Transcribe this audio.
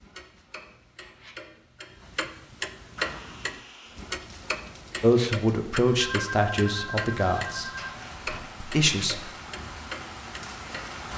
Those would approach the statues of the gods. Issues.